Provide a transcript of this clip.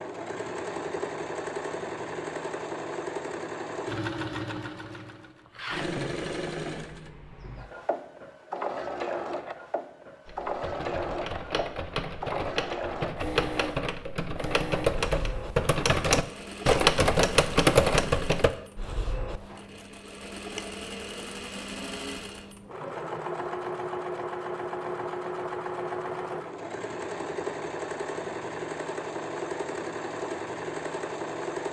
(no speech)